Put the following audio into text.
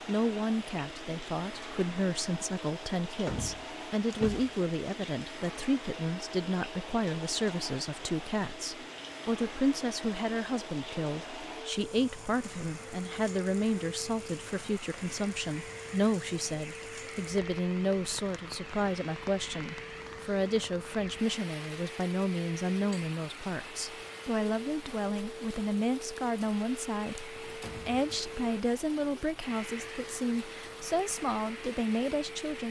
No one cat, they thought, could nurse and suckle 10 kids, and it was equally evident that 3 kittens did not require the services of 2 cats. For the princess who had her husband killed, she ate part of him and had the remainder salted for future consumption. No, she said, exhibiting no sort of surprise at my question, for a dish of French missionary was by no means unknown in those parts. To a lovely dwelling with an immense garden on one side, edged by a dozen little brick houses that seemed so small that they made us children